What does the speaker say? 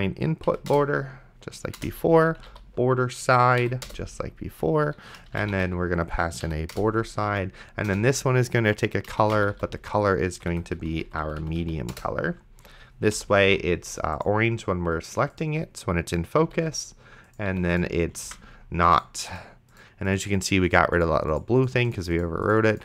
input border, just like before, border side, just like before, and then we're going to pass in a border side, and then this one is going to take a color, but the color is going to be our medium color. This way it's orange when we're selecting it, when it's in focus, and then it's not. And as you can see, we got rid of that little blue thing because we overwrote it.